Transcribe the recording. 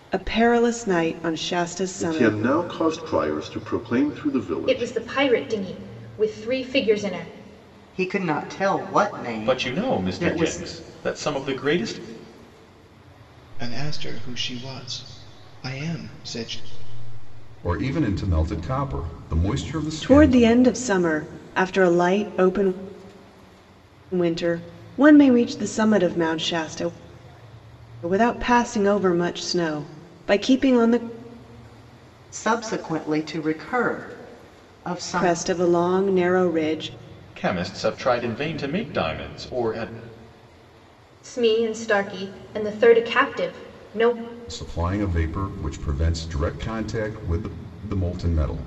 A perilous night on Shasta's summit. Etienne now caused criers to proclaim through the village. It was the pirate dinghy, with 3 figures in her. He could not tell what name. But you know, Mr. Jenks, that some of the greatest... And asked her who she was. I am, said she. Or even into melted copper, the moisture of the skin. Toward the end of summer, after a light, open winter, one may reach the summit of Mount Shasta without passing over much snow, by keeping on the subsequently to recur of some crest of a long, narrow ridge. Chemists have tried in vain to make diamonds, or at Smee and Starkey, and the third a captive. No. Supplying a vapor which prevents direct contact with the molten metal.